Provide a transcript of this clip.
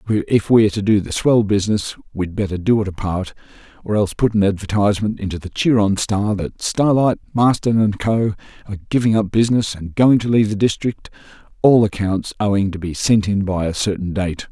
If we're to do the swell business, we'd better do it apart, or else put an advertisement into the Turon Star that Starlight, Marston & Co. are giving up business and going to leave the district, all accounts owing to be sent in by a certain date.